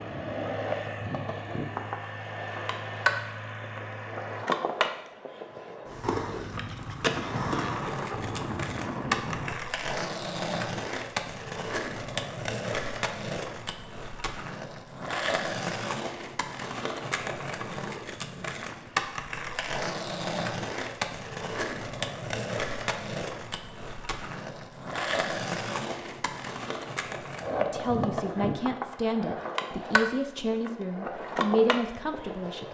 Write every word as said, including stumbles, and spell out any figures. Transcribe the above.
Tell you, Susan, I can't stand it. The easiest chair in his room, and made him as comfortable as she